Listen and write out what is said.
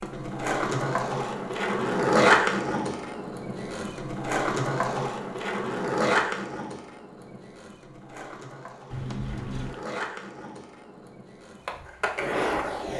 (no speech)